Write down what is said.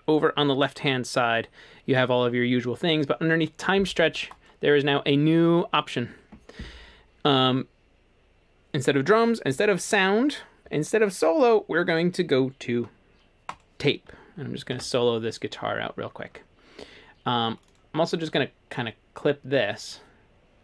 over on the left-hand side, you have all of your usual things, but underneath time stretch, there is now a new option. Instead of drums, instead of sound, instead of solo, we're going to go to tape. And I'm just going to solo this guitar out real quick. I'm also just going to kind of clip this